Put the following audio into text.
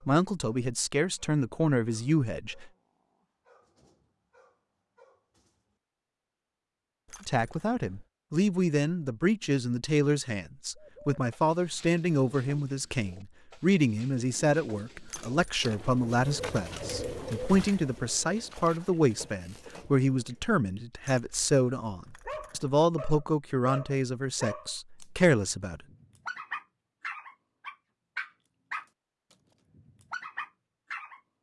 My Uncle Toby had scarce turned the corner of his yew hedge. Attack without him. Leave we then the breeches in the tailor's hands, with my father standing over him with his cane, reading him as he sat at work, a lecture upon the latticed crevice, and pointing to the precise part of the waistband where he was determined to have it sewed on. Most of all the poco curantes of her sex, careless about it.